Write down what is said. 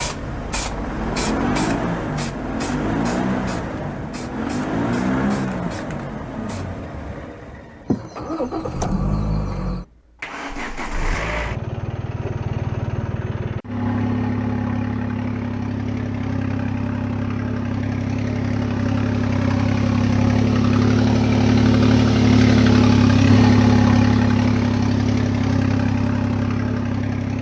(no speech)